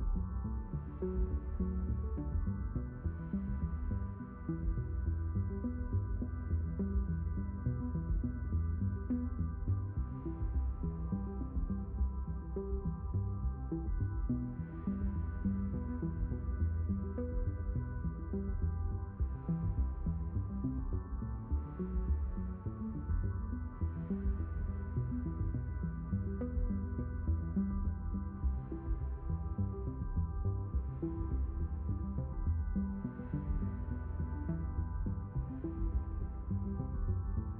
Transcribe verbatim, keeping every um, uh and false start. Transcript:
(no speech)